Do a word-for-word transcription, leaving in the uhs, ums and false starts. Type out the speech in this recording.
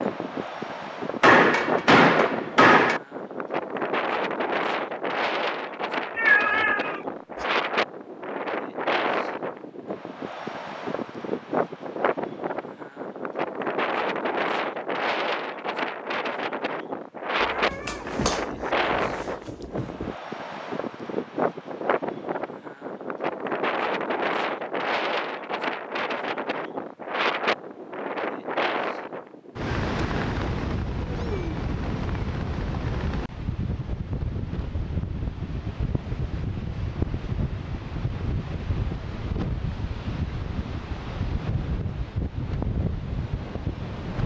(no speech)